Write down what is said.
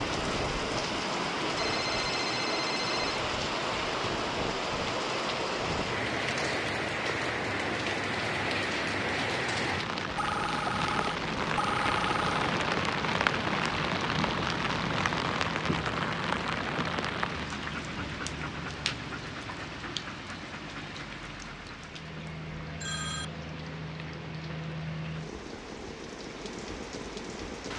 (no speech)